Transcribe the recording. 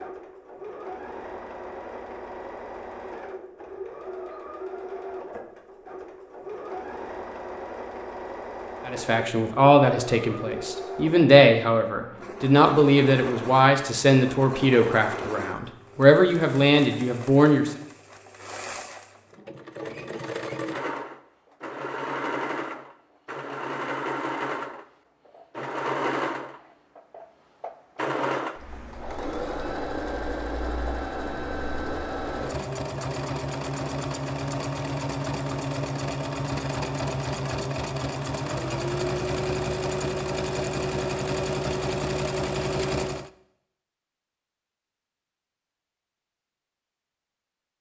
Satisfaction with all that has taken place. Even they, however, did not believe that it was wise to send the torpedo craft around. Wherever you have landed, you have borne yourself.